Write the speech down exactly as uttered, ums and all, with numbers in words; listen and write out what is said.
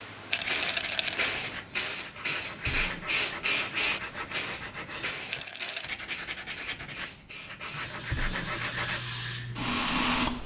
(no speech)